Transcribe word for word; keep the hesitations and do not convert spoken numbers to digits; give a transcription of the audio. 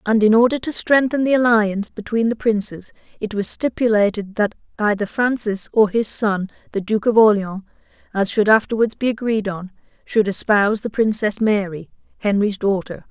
and in order to strengthen the alliance between the princes, it was stipulated that either Francis or his son, the Duke of Orleans, as should afterwards be agreed on, should espouse the Princess Mary, Henry's daughter.